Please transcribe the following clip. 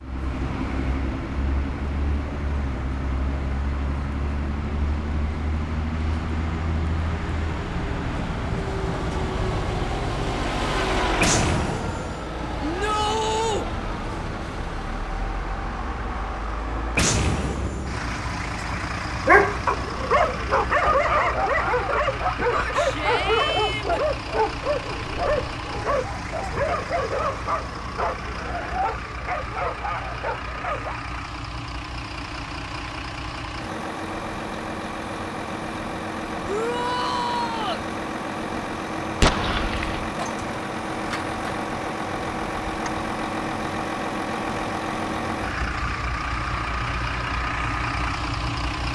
(no speech)